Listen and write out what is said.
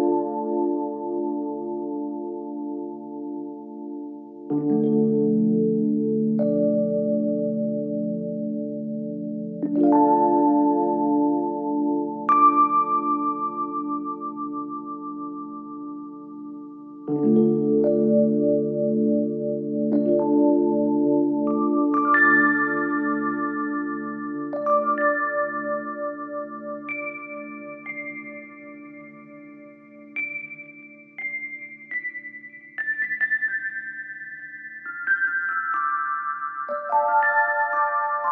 (no speech)